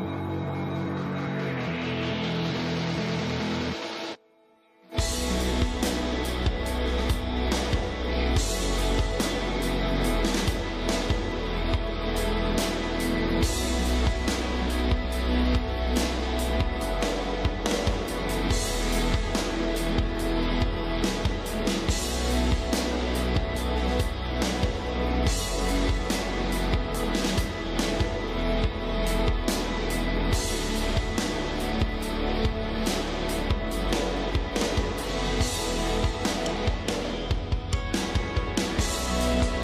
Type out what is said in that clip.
(no speech)